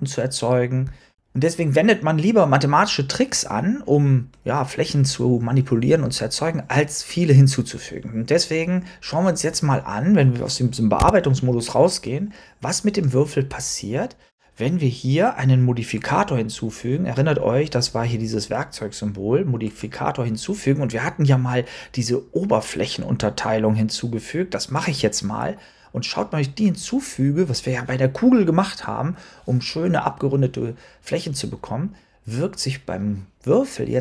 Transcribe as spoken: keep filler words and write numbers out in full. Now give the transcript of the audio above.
zu erzeugen. Und deswegen wendet man lieber mathematische Tricks an, um ja, Flächen zu manipulieren und zu erzeugen, als viele hinzuzufügen. Und deswegen schauen wir uns jetzt mal an, wenn wir aus dem Bearbeitungsmodus rausgehen, was mit dem Würfel passiert, wenn wir hier einen Modifikator hinzufügen. Erinnert euch, das war hier dieses Werkzeugsymbol, Modifikator hinzufügen. Und wir hatten ja mal diese Oberflächenunterteilung hinzugefügt. Das mache ich jetzt mal. Und schaut mal, wenn ich die hinzufüge, was wir ja bei der Kugel gemacht haben, um schöne abgerundete Flächen zu bekommen, wirkt sich beim Würfel jetzt